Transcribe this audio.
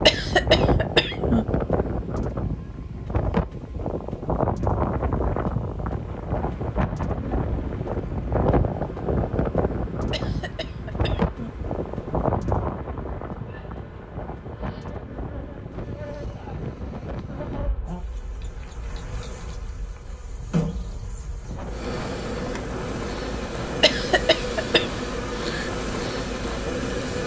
(no speech)